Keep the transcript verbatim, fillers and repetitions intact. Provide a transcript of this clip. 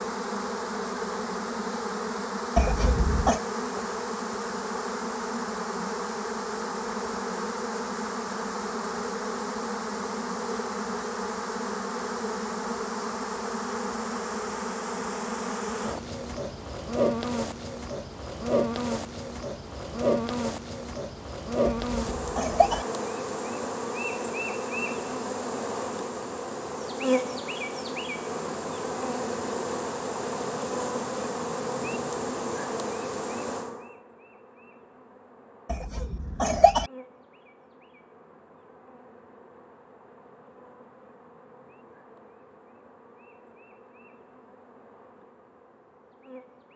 (no speech)